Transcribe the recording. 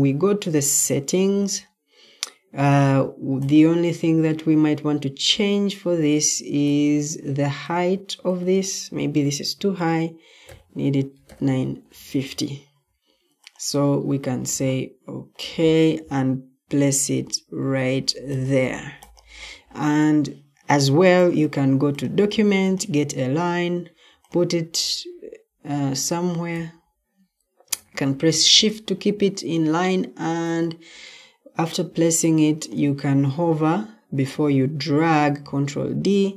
We go to the settings. The only thing that we might want to change for this is the height of this. Maybe this is too high, need it 950. So we can say okay and place it right there. And as well, you can go to document, get a line, put it somewhere. You can press shift to keep it in line, and after placing it, you can hover before you drag, Ctrl D,